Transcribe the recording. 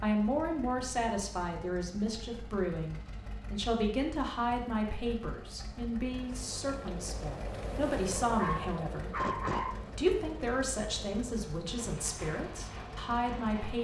I am more and more satisfied there is mischief brewing, and shall begin to hide my papers and be circumspect. Nobody saw me, however. Do you think there are such things as witches and spirits? Hide my papers.